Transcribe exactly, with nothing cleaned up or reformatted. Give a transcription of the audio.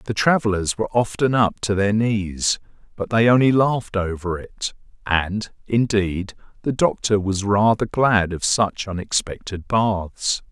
The travellers were often up to their knees, but they only laughed over it, and, indeed, the doctor was rather glad of such unexpected baths.